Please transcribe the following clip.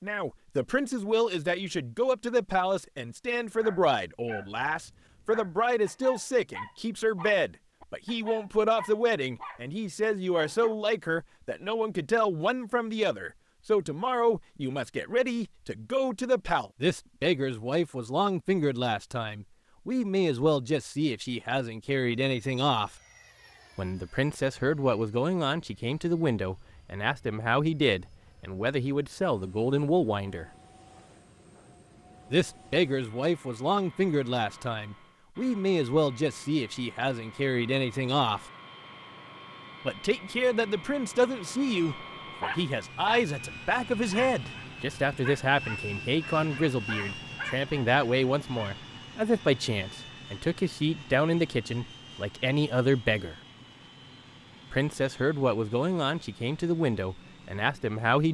Now, the prince's will is that you should go up to the palace and stand for the bride, old lass, for the bride is still sick and keeps her bed. But he won't put off the wedding, and he says you are so like her that no one could tell one from the other. So tomorrow you must get ready to go to the palace. This beggar's wife was long-fingered last time. We may as well just see if she hasn't carried anything off. When the princess heard what was going on, she came to the window and asked him how he did, and whether he would sell the golden wool winder. This beggar's wife was long-fingered last time. We may as well just see if she hasn't carried anything off. But take care that the prince doesn't see you, for he has eyes at the back of his head. Just after this happened came Hacon Grizzlebeard, tramping that way once more, as if by chance, and took his seat down in the kitchen like any other beggar. Princess heard what was going on. She came to the window and asked him how he